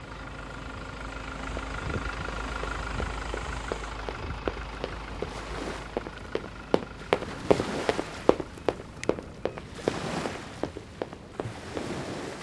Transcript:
(no speech)